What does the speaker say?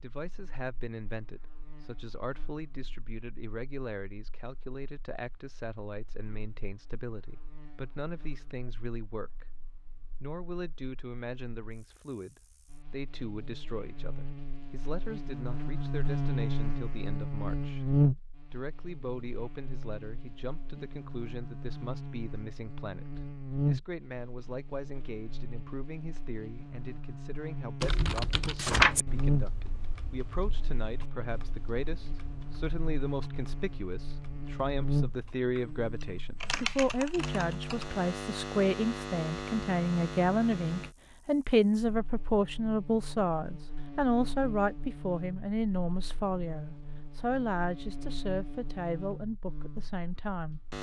Devices have been invented, such as artfully distributed irregularities calculated to act as satellites and maintain stability. But none of these things really work. Nor will it do to imagine the rings fluid. They too would destroy each other. His letters did not reach their destination till the end of March. Directly Bodhi opened his letter, he jumped to the conclusion that this must be the missing planet. This great man was likewise engaged in improving his theory and in considering how best the optical search could be conducted. We approach tonight perhaps the greatest, certainly the most conspicuous, triumphs of the theory of gravitation. Before every judge was placed a square inkstand containing a gallon of ink and pens of a proportionable size, and also right before him an enormous folio, so large as to serve for table and book at the same time.